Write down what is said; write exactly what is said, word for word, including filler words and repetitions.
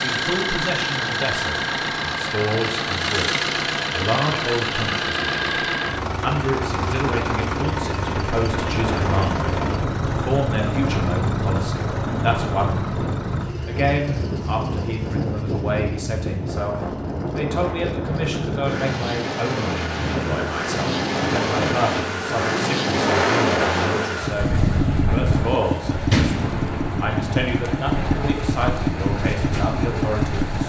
In full possession of the vessel, stores and wood, a large old punch was made. Under its exhilarating influence, it was proposed to choose a commander, to form their future mode of policy. That's one. Again, after he'd ridden a little way, he said to himself, "They told me at the commission to go and make my own mind to employ myself, when my father, from sudden sickness, enjoined me to military service. First of all," said the listener, "I must tell you that nothing can be decided in your case without the authority of the